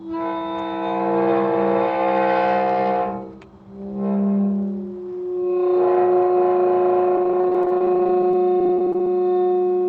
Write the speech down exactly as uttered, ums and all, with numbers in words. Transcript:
(no speech)